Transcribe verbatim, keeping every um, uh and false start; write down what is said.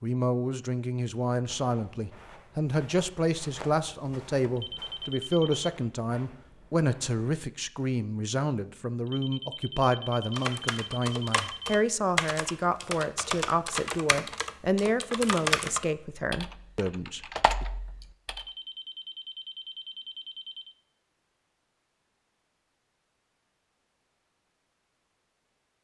Remo was drinking his wine silently, and had just placed his glass on the table to be filled a second time, when a terrific scream resounded from the room occupied by the monk and the dying man. Harry saw her as he got forwards to an opposite door, and there for the moment escaped with her. Servants.